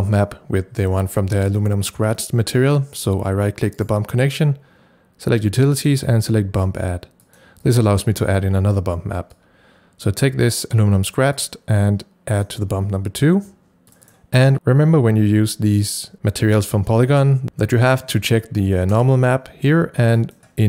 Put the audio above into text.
map with the one from the aluminum scratched material. So I right click the bump connection, select utilities and select bump add. This allows me to add in another bump map. So take this aluminum scratched and add to the bump number 2. And remember when you use these materials from Polygon that you have to check the normal map here, and in